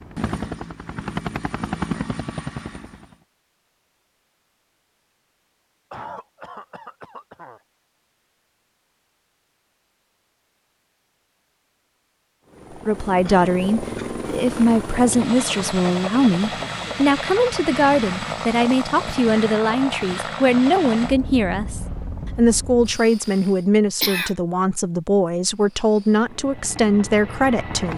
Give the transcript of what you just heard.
replied Dotterine, if my present mistress will allow me. Now come into the garden, that I may talk to you under the lime trees, where no one can hear us. And the school tradesmen who administered to the wants of the boys were told not to extend their credit to me.